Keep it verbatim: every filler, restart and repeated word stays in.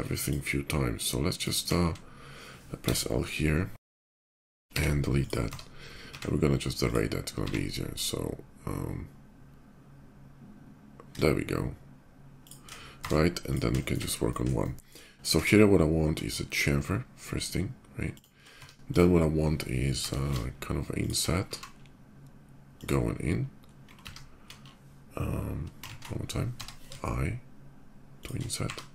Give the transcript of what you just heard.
everything a few times. So let's just uh, press L here and delete that. And we're gonna just array that, it's gonna be easier. So um, there we go. Right, and then we can just work on one. So here what I want is a chamfer, first thing, right? Then what I want is uh, kind of an inset going in. Um, one more time, I to inset.